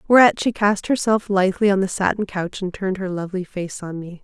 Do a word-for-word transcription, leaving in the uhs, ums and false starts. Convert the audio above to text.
Whereat she cast herself lithely on the satin couch and turned her lovely face on me.